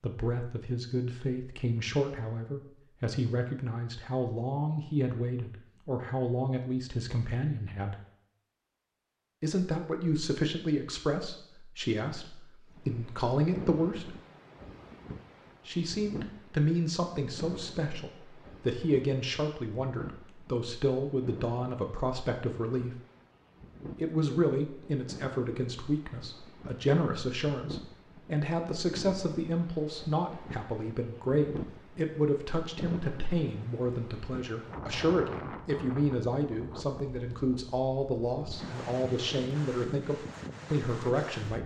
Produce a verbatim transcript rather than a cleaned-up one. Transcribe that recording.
The breath of his good faith came short, however, as he recognized how long he had waited, or how long at least his companion had. "Isn't that what you sufficiently express," she asked, "in calling it the worst?" She seemed to mean something so special that he again sharply wondered, though still with the dawn of a prospect of relief. It was really, in its effort against weakness, a generous assurance, and had the success of the impulse not happily been great, it would have touched him to pain more than to pleasure. Assuredly, if you mean as I do, something that includes all the loss and all the shame that are thinkable, her correction might